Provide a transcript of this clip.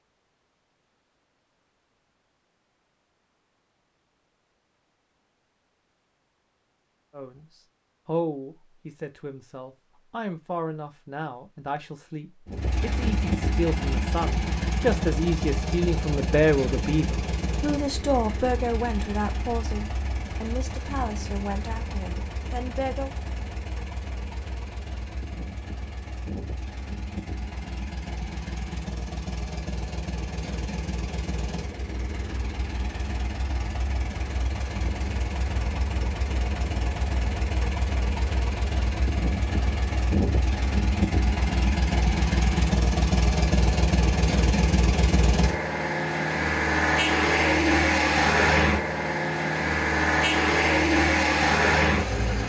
Bones. "Oh," he said to himself, "I am far enough now, and I shall sleep. It's easy to steal from the sun, just as easy as stealing from the bear or the beaver." Through this door Burgo went without pausing, and Mr. Palliser went after him. Then Burgo...